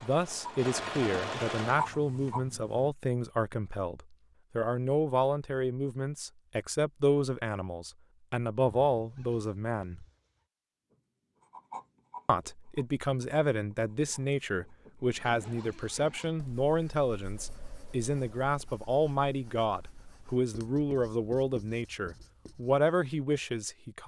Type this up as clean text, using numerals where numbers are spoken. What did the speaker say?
Thus, it is clear that the natural movements of all things are compelled. There are no voluntary movements except those of animals, and above all, those of man. It becomes evident that this nature, which has neither perception nor intelligence, is in the grasp of Almighty God, who is the ruler of the world of nature. Whatever he wishes, he